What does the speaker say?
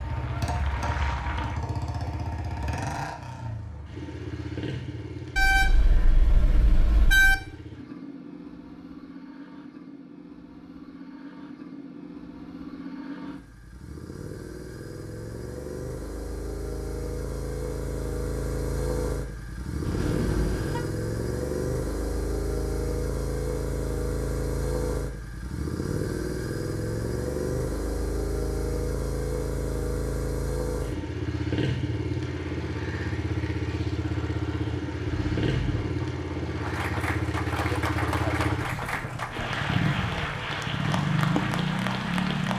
(no speech)